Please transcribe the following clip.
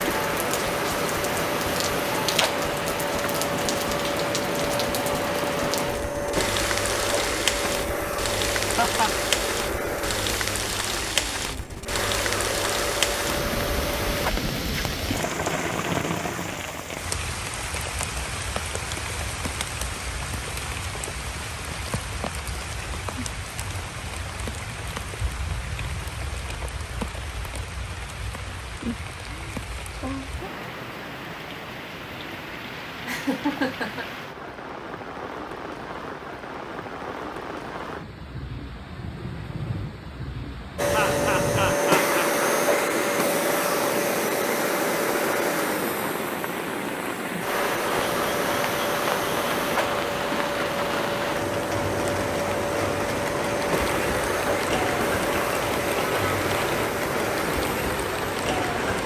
(no speech)